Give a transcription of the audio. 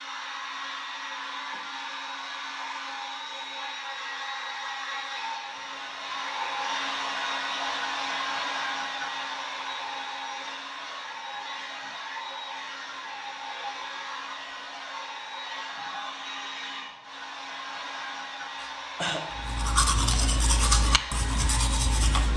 (no speech)